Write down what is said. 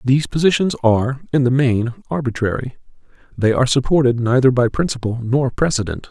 These positions are, in the main, arbitrary. They are supported neither by principle nor precedent.